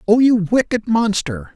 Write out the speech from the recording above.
Oh, you wicked monster!